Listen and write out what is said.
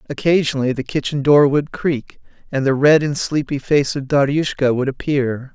Occasionally the kitchen door would creak, and the red and sleepy face of Daryushka would appear.